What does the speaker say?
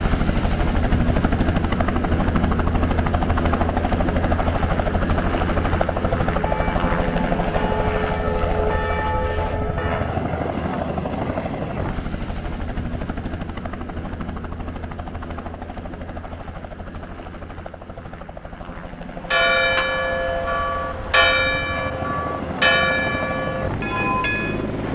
(no speech)